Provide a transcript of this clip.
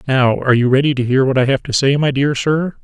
Now, are you ready to hear what I have to say, my dear sir?